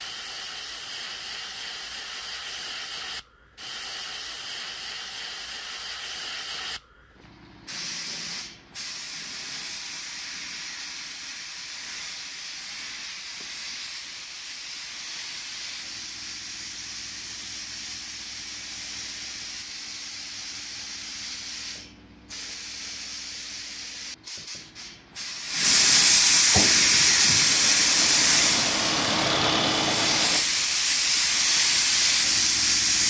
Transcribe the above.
(no speech)